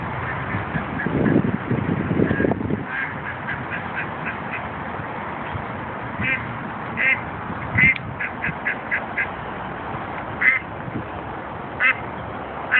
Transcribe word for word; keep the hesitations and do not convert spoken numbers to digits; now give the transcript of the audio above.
(no speech)